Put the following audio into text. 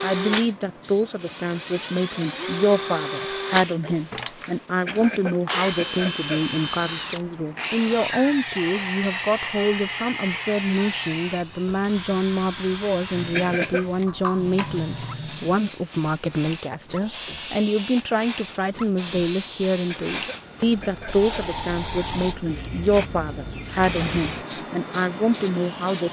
I believe that those are the stamps which made him your father, had on him. And I want to know how they came to be in Carl Stone's room. In your own case, you have got hold of some absurd notion that the man John Marbury was in reality one John Maitland, once of Market Lancaster, and you've been trying to frighten Miss Bayliss here into believe that those are the stamps which Maitland, your father, had on him. And I want to know how they